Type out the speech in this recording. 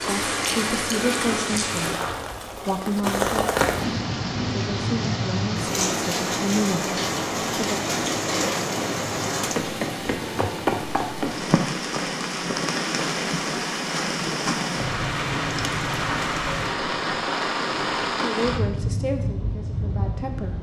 She's the cedar station here. Walking along the road, there's a few lonely streets with a chimney window. The road learns to stay with him because of her bad temper.